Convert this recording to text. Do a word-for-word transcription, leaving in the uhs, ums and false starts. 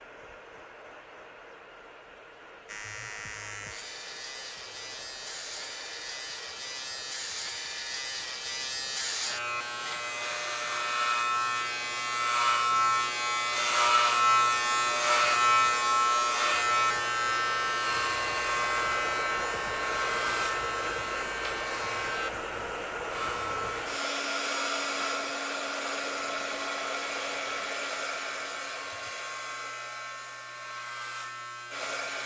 (no speech)